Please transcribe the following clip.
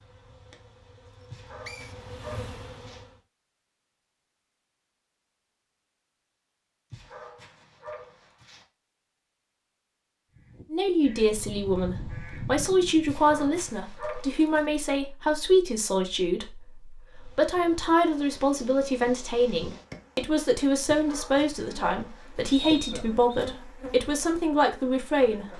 Know you, dear silly woman, my solitude requires a listener, to whom I may say, how sweet is solitude. But I am tired of the responsibility of entertaining. It was that he was so indisposed at the time that he hated to be bothered. It was something like the refrain,